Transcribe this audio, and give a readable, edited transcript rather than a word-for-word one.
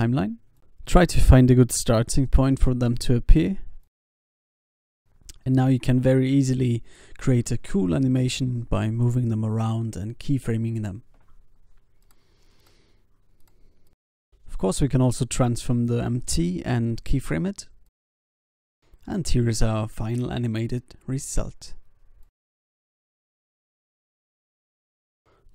timeline. Try to find a good starting point for them to appear. And now you can very easily create a cool animation by moving them around and keyframing them. Of course, we can also transform the MT and keyframe it. And here is our final animated result.